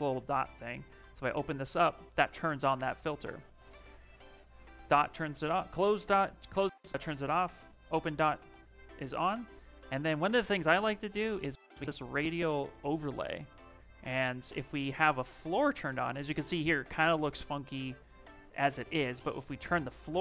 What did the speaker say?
little dot thing. So if I open this up, that turns on that filter. Dot turns it off. Close dot turns it off. Open dot is on. And then one of the things I like to do is this radial overlay. And if we have a floor turned on, as you can see here, it kind of looks funky as it is. But if we turn the floor